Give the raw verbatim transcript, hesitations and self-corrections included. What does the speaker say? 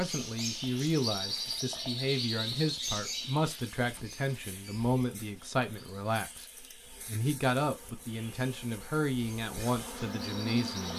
Presently, he realized that this behavior on his part must attract attention the moment the excitement relaxed, and he got up with the intention of hurrying at once to the gymnasium